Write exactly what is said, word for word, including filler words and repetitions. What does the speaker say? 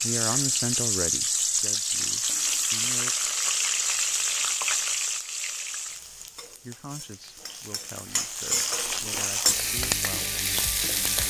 We are on the scent already. Your conscience will tell you, sir, whether I can see it well.